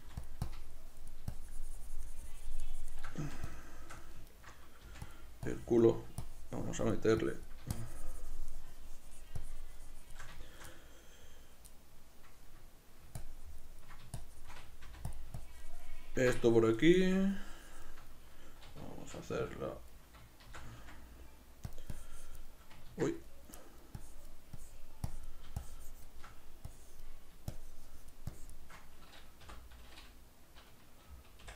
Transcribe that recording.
El culo. Vamos a meterle. Esto por aquí. Vamos a hacerla. Uy.